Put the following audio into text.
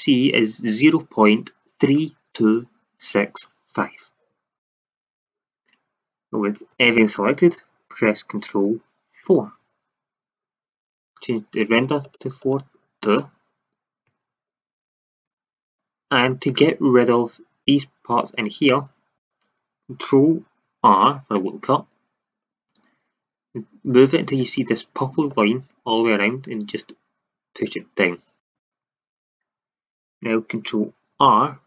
C is 0.3265. With everything selected, press Ctrl 4. Change the render to 4:2. And to get rid of these parts in here, Ctrl R for a loop cut. Move it until you see this purple line all the way around and just push it down. Now Ctrl R